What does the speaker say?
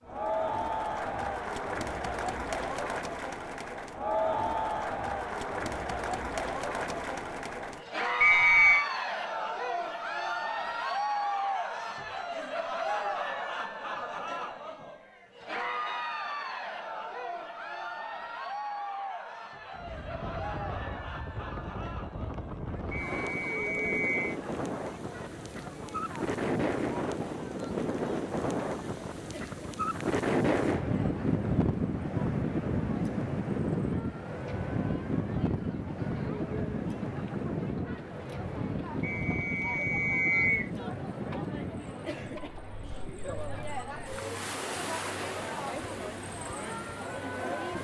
(no speech)